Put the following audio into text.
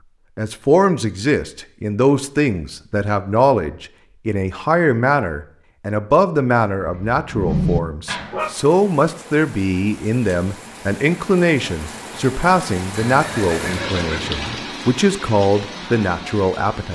As forms exist in those things that have knowledge in a higher manner and above the manner of natural forms, so must there be in them an inclination surpassing the natural inclination, which is called the natural appetite.